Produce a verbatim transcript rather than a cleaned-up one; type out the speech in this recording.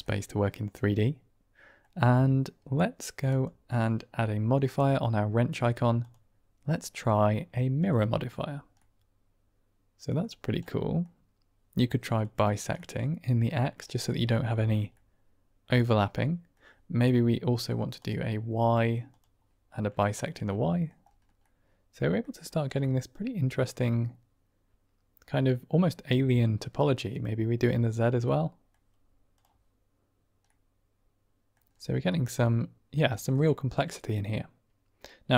space to work in three D. And let's go and add a modifier on our wrench icon. Let's try a mirror modifier. So that's pretty cool. You could try bisecting in the X just so that you don't have any overlapping. Maybe we also want to do a Y and a bisect in the Y. So we're able to start getting this pretty interesting kind of almost alien topology. Maybe we do it in the Z as well. So we're getting some, yeah, some real complexity in here. Now,